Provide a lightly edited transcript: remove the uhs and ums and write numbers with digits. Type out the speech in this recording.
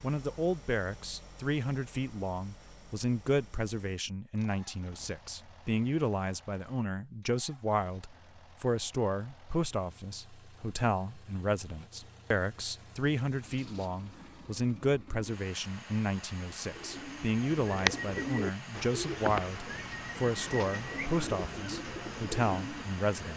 One of the old barracks, 300 feet long, was in good preservation in 1906, being utilized by the owner, Joseph Wild, for a store, post office, hotel, and residence. Barracks, 300 feet long, was in good preservation in 1906, being utilized by the owner, Joseph Wild, for a store, post office, hotel, and residence.